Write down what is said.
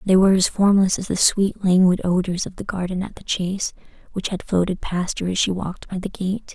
They were as formless as the sweet, languid odors of the garden at the Chase, which had floated past her as she walked by the gate.